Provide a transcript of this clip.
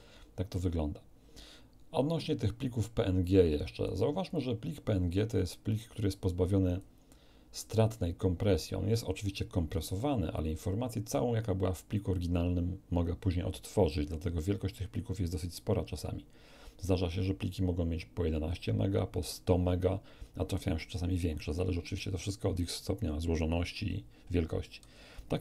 Tak to wygląda. Odnośnie tych plików PNG jeszcze. Zauważmy, że plik PNG to jest plik, który jest pozbawiony stratnej kompresji. On jest oczywiście kompresowany, ale informację całą, jaka była w pliku oryginalnym, mogę później odtworzyć, dlatego wielkość tych plików jest dosyć spora czasami. Zdarza się, że pliki mogą mieć po 11 MB, po 100 MB, a trafiają się czasami większe. Zależy oczywiście to wszystko od ich stopnia złożoności i wielkości.